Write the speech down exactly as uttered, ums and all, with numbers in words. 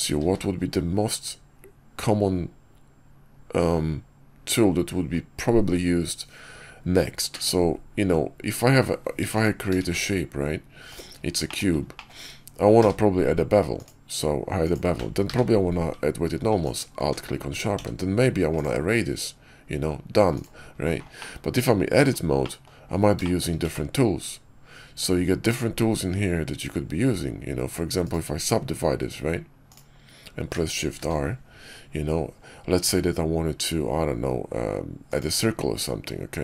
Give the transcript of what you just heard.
see what would be the most common um, tool that would be probably used next. So, you know, if I have a, if I create a shape, right, it's a cube, I want to probably add a bevel. So I add a bevel, then probably I want to add weighted normals, alt click on sharpen, then maybe I want to array this, you know, done, right? But if I'm in edit mode, I might be using different tools. So you get different tools in here that you could be using, you know. For example, if I subdivide this, right, and press shift R, you know, let's say that I wanted to, I don't know, um, add a circle or something, okay?